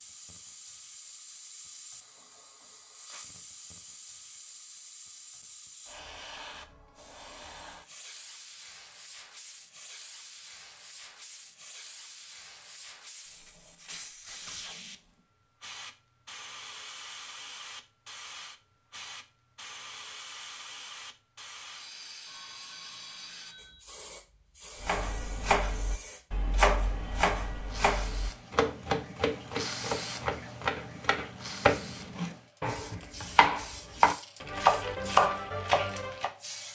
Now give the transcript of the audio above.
(no speech)